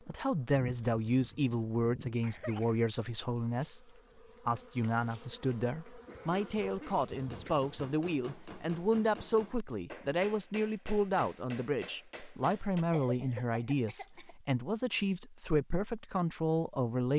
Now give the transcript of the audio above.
But how darest thou use evil words against the warriors of His Holiness? Asked Eunana, who stood there. My tail caught in the spokes of the wheel and wound up so quickly that I was nearly pulled out on the bridge. Lie primarily in her ideas and was achieved through a perfect control over